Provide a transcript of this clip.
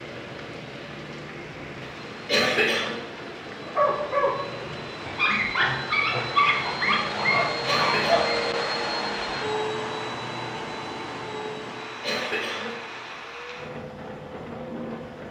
(no speech)